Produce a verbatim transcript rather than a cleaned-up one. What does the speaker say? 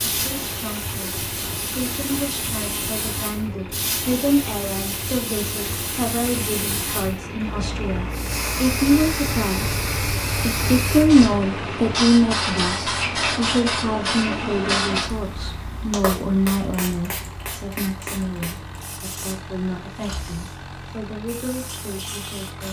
This process distinguished by the bandit hidden era to visit several breeding cards in Austria. If you were to pass, if it were known that we met this, you should have no further results. No, on my honor, said Maximilian, but that will not affect me, for the rigorous search you shall